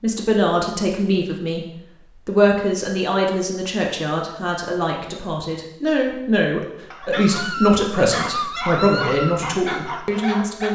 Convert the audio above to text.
Mr. Bernard had taken leave of me. The workers and the idlers in the churchyard had alike departed. No, at least not at present. Why, probably not at all. To me, Mr. Binns.